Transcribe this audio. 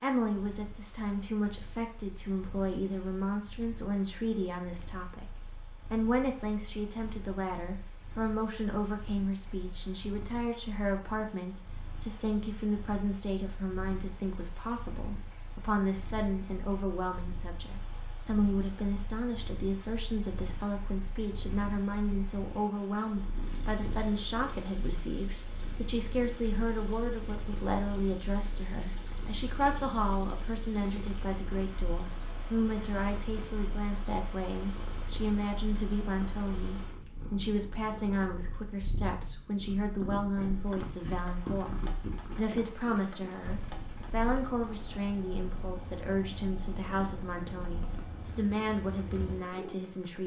Emily was at this time too much affected to employ either remonstrance or entreaty on this topic, and when at length she attempted the latter, her emotion overcame her speech, and she retired to her apartment to think, if in the present state of her mind to think was possible, upon this sudden and overwhelming subject. Emily would have been astonished at the assertions of this eloquent speech, had not her mind been so overwhelmed by the sudden shock it had received, that she scarcely heard a word of what was latterly addressed to her. As she crossed the hall, a person entered it by the great door, whom, as her eyes hastily glanced that way, she imagined to be Montoni, and she was passing on with quicker steps, when she heard the well-known voice of Valancourt, and of his promise to her. Valancourt restrained the impulse that urged him to the house of Montoni, to demand what had been denied to his entreaties.